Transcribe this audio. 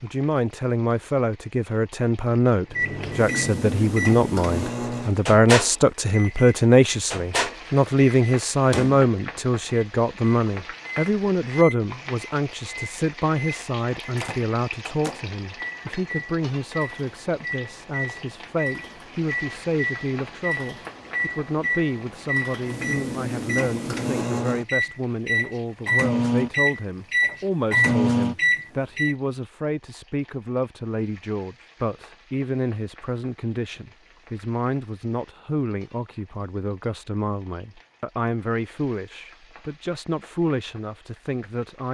"Would you mind telling my fellow to give her a £10 note?" Jack said that he would not mind, and the Baroness stuck to him pertinaciously, not leaving his side a moment till she had got the money. Everyone at Rudham was anxious to sit by his side and to be allowed to talk to him. If he could bring himself to accept this as his fate, he would be saved a deal of trouble. It would not be with somebody whom I had learned to think the very best woman in all the world. They told him, almost told him, that he was afraid to speak of love to Lady George, but, even in his present condition, his mind was not wholly occupied with Augusta Mildmay. "I am very foolish, but just not foolish enough to think that I